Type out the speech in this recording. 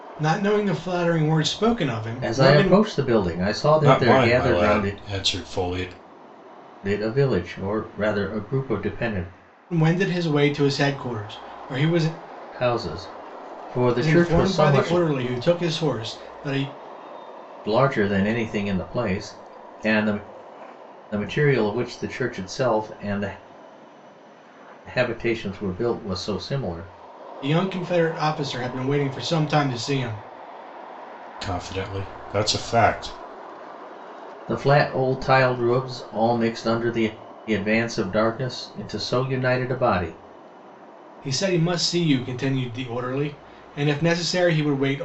Not knowing the flattering words spoken of him... As I approached the building, I saw that there gathered around it... answered Foley. ...a village, or rather a group of dependent... wended his way to his headquarters, where he was... houses. For the church was so much... by the orderly who took his horse, that he... larger than anything in the place, and the material of which the church itself and the habitations were built was so similar. The young Confederate officer had been waiting for some time to see him. Confidently. That's a fact. The flat old tiled roofs, all mixed under the advance of darkness into so united a body. He said he must see you, continued the orderly, and if necessary he would wait